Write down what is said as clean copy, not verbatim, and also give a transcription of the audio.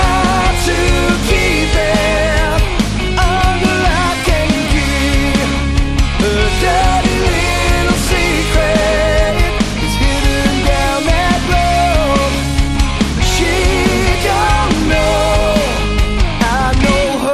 (no speech)